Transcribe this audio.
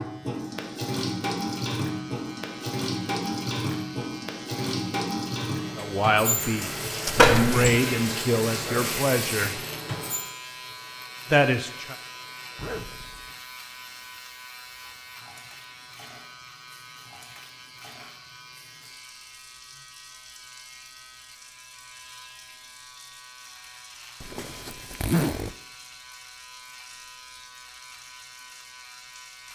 A wild beast. And raid and kill at your pleasure. That is